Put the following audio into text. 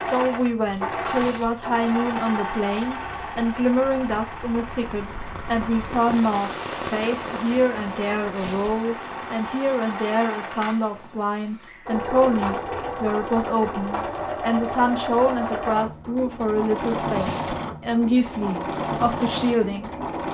So we went, till it was high noon on the plain, and glimmering dusk in the thicket, and we saw naught, save here and there a roll, and here and there a sound of swine, and conies where it was open, and the sun shone and the grass grew for a little space, and Gisli of the Shieldings,